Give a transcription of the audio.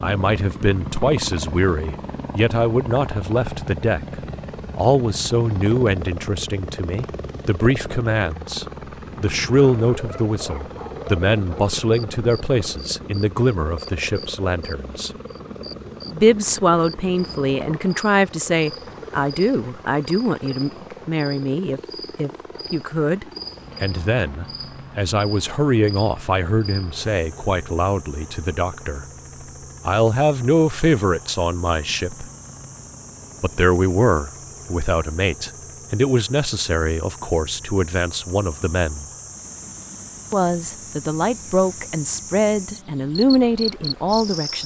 I might have been twice as weary, yet I would not have left the deck. All was so new and interesting to me. The brief commands, the shrill note of the whistle, the men bustling to their places in the glimmer of the ship's lanterns. Bibbs swallowed painfully and contrived to say, I do want you to marry me, if you could. And then, as I was hurrying off, I heard him say quite loudly to the doctor, I'll have no favorites on my ship. But there we were, without a mate, and it was necessary, of course, to advance one of the men. Was that the light broke and spread and illuminated in all directions.